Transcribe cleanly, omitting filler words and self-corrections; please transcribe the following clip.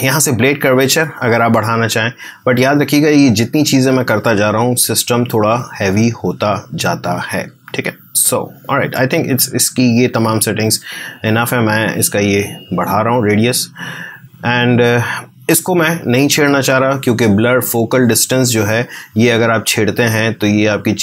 यहाँ से blade curvature अगर आप बढ़ाना चाहें, बट याद रखिएगा ये जितनी चीज़ें मैं करता जा रहा हूँ सिस्टम थोड़ा हैवी होता जाता है, ठीक है। सो ऑलराइट, आई थिंक इसकी ये तमाम सेटिंग्स इनफ है। मैं इसका ये बढ़ा रहा हूँ रेडियस, एंड इसको मैं नहीं छेड़ना चाह रहा क्योंकि ब्लर फोकल डिस्टेंस जो है ये अगर आप छेड़ते हैं तो ये आपकी